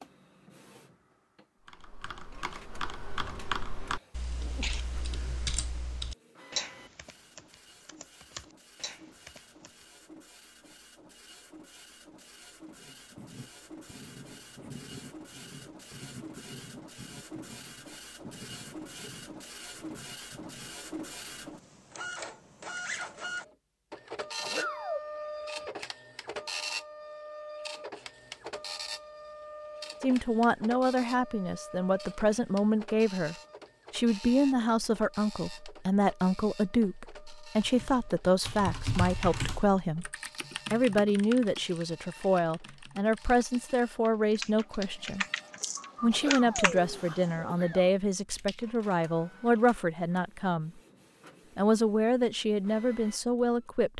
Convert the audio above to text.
Seemed to want no other happiness than what the present moment gave her. She would be in the house of her uncle, and that uncle a duke, and she thought that those facts might help to quell him. Everybody knew that she was a Trefoil, and her presence therefore raised no question. When she went up to dress for dinner on the day of his expected arrival, Lord Rufford had not come, and was aware that she had never been so well equipped